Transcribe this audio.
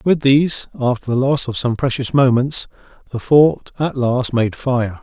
With these, after the loss of some precious moments, the fort at last made fire.